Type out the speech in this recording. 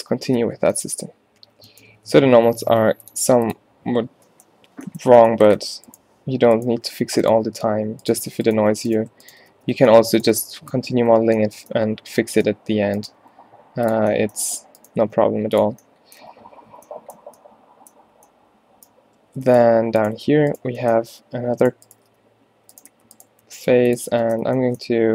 continue with that system. So the normals are somewhat wrong, but you don't need to fix it all the time just if it annoys you. You can also just continue modeling it and fix it at the end. It's no problem at all. Then down here we have another phase, and I'm going to